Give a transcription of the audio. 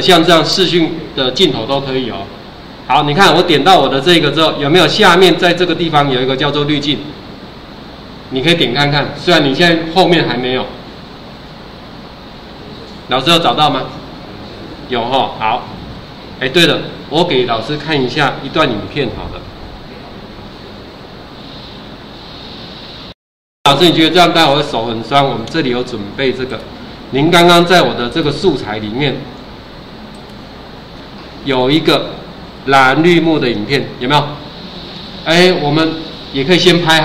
像这样视讯的镜头都可以哦。好，你看我点到我的这个之后，有没有下面在这个地方有一个叫做滤镜？你可以点看看，虽然你现在后面还没有。老师有找到吗？有哈，好。哎，对了，我给老师看一下一段影片好了。老师，你觉得这样待会我手很酸？我们这里有准备这个。您刚刚在我的这个素材里面有一个蓝绿幕的影片，有没有？哎，我们也可以先拍。